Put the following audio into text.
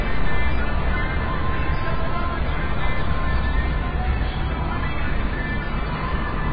(no speech)